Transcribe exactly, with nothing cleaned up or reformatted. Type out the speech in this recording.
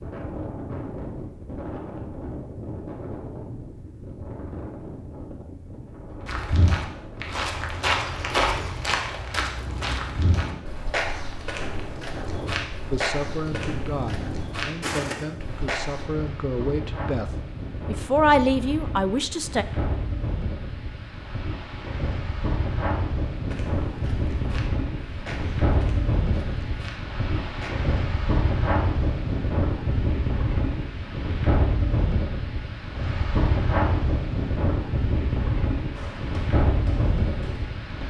could suffer and could die, and content could suffer and could await death. Before I leave you, I wish to stay.